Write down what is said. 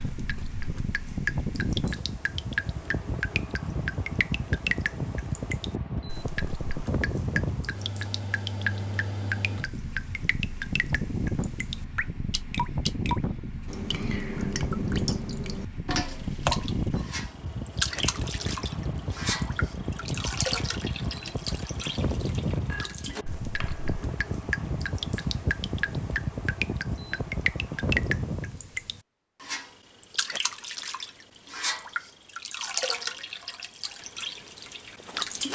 (no speech)